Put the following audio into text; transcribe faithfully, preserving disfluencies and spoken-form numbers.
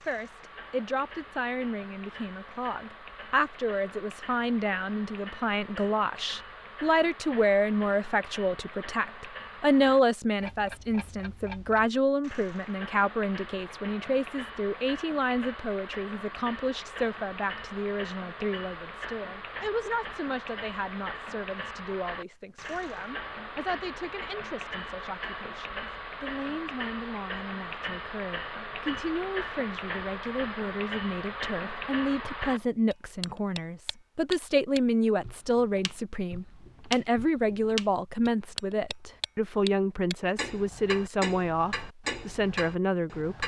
First, it dropped its iron ring and became a clog. Afterwards, it was fined down into the pliant galosh, lighter to wear and more effectual to protect. A no less manifest instance of gradual improvement than Cowper indicates when he traces through eighty lines of poetry he's accomplished so far back to the original three-legged stool. It was not so much that they had not servants to do all these things for them, as that they took an interest in such occupations. The lanes wound along in a natural curve, continually fringed with irregular borders of native turf, and lead to pleasant nooks and corners. But the stately minuet still reigned supreme, and every regular ball commenced with it. Beautiful young princess who was sitting some way off, the center of another group,